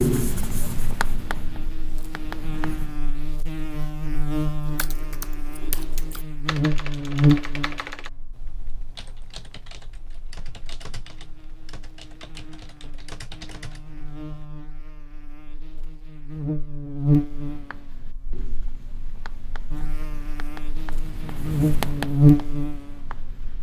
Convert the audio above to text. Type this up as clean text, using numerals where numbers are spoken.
(no speech)